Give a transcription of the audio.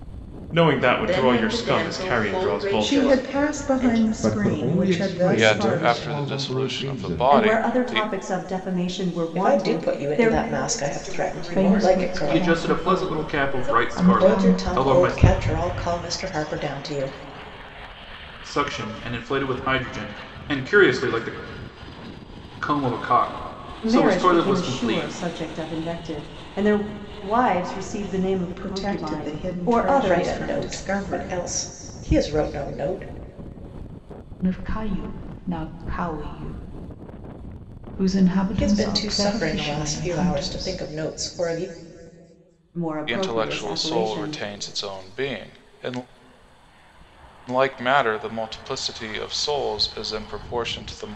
Knowing that would draw your scum as carrion draws vultures. She had passed behind the screen, which had thus after the dissolution of the body. And where other topics of defamation were wanted, if I do put you into that mask I have threatened, you won't like it, girl. He adjusted a pleasant little cap of bright scarlet. Hold your tongue, old cat, or I'll call Mr. Harper down to you. Suction and inflated with hydrogen, and curiously like the comb of a cock. So his toilet was complete. Subject of invective, and their wives received the name of protected the hidden or others from discovery. Else, he has wrote no note. Of Caillou, now Caillou, whose inhabitants he has been too suffering the last few hours to think of notes, or have you? The intellectual soul retains its own being, and like matter, the multiplicity of souls is in proportion to the